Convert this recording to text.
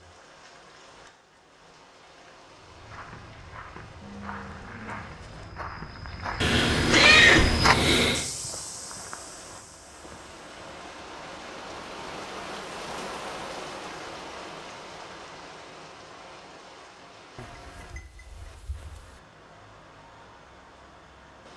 (no speech)